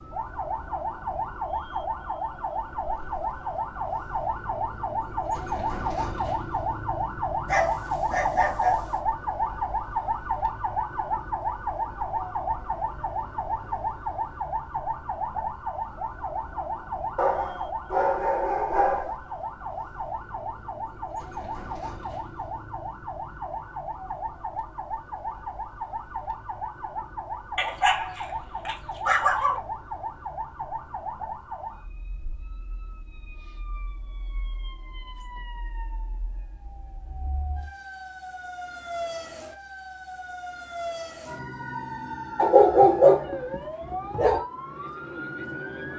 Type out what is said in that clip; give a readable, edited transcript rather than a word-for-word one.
(no speech)